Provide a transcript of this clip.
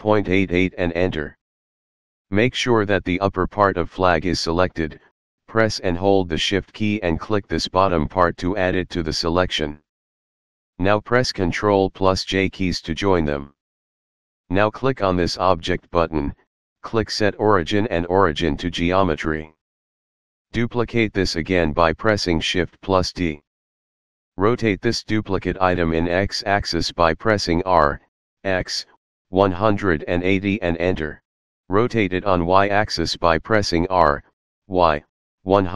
0.88 and enter. Make sure that the upper part of flag is selected, press and hold the Shift key and click this bottom part to add it to the selection. Now press Ctrl+J keys to join them. Now click on this object button, click Set Origin and Origin to Geometry. Duplicate this again by pressing Shift+D. Rotate this duplicate item in X-axis by pressing R, X, 180 and enter. Rotate it on Y-axis by pressing R, Y, 100.